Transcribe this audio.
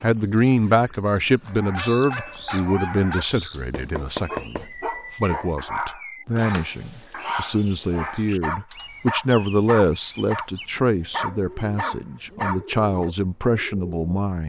Had the green back of our ship been observed, we would have been disintegrated in a second. But it wasn't. Vanishing as soon as they appeared, which nevertheless left a trace of their passage on the child's impressionable mind.